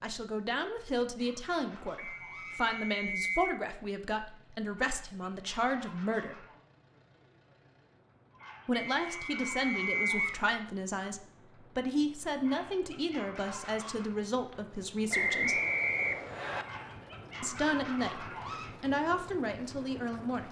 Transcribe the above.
I shall go down with Hill to the Italian quarter, find the man whose photograph we have got, and arrest him on the charge of murder. When at last he descended, it was with triumph in his eyes, but he said nothing to either of us as to the result of his researches. It's done at night, and I often write until the early morning.